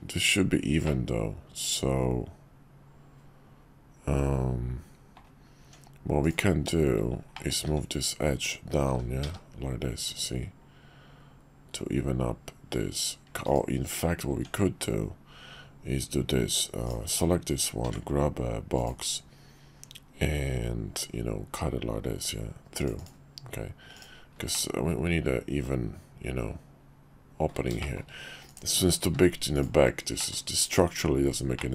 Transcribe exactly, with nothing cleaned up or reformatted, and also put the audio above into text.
This should be even though, so um, what we can do is move this edge down, yeah, like this, see, to even up this. Or in fact, what we could do is do this, uh, select this one, grab a box, and, you know, cut it like this, yeah, through, okay, because we, we need an even, you know, opening here. This is too big in the back. This is this structurally doesn't make any